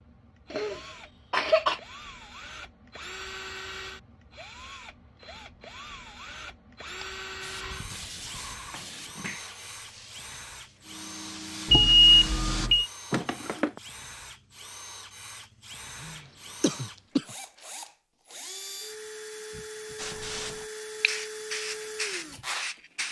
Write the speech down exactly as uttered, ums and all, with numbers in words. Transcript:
(no speech)